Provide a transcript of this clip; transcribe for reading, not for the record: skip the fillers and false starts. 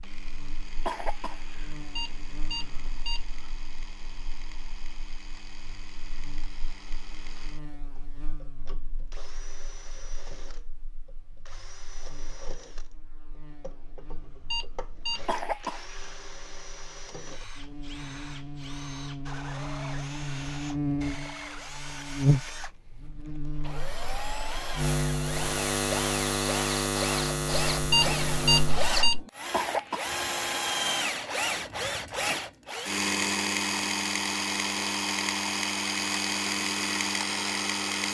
(no speech)